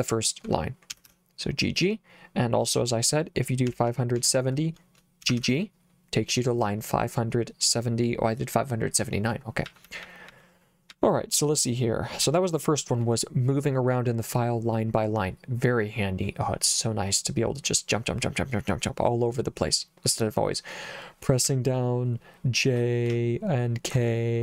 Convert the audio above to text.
the first line. So GG. And also, as I said, if you do 570, GG, takes you to line 570. Oh, I did 579. Okay. All right, so let's see here. So that was the first one, was moving around in the file line by line. Very handy. Oh, it's so nice to be able to just jump all over the place instead of always pressing down J and K